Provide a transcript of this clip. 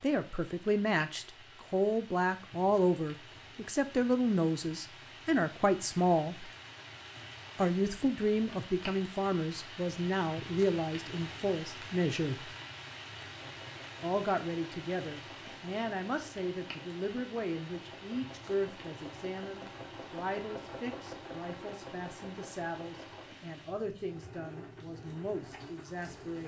They are perfectly matched, coal black all over, except their little noses, and are quite small. Our youthful dream of becoming farmers was now realized in fullest measure. All got ready together, and I must say that the deliberate way in which each girth was examined, bridles fixed, rifles fastened to saddles, and other things done was most exasperating.